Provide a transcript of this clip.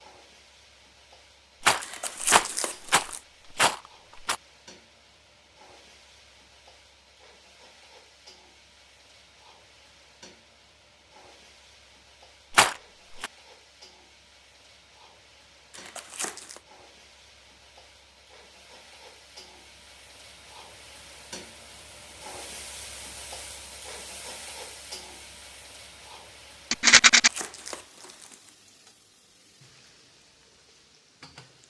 (no speech)